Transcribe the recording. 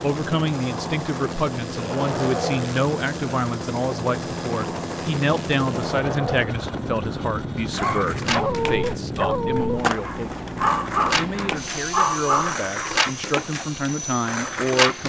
Overcoming the instinctive repugnance of one who had seen no act of violence in all his life before, he knelt down beside his antagonist and felt his heart be subvert the fates of immemorial hope. They may either carry the hero on their backs, instruct him from time to time, or